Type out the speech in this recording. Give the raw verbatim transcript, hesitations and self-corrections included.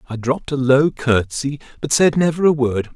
I dropped a low curtsy, but said never a word.